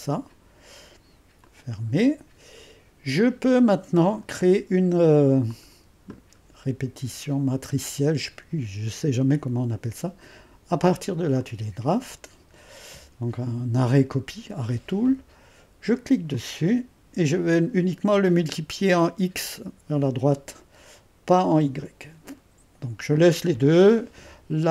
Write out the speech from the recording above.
ça. Fermé. Je peux maintenant créer une répétition matricielle, je ne sais jamais comment on appelle ça, à partir de l'atelier draft. Donc un arrêt copie, arrêt tool. Je clique dessus et je vais uniquement le multiplier en X vers la droite, pas en Y. Donc je laisse les deux.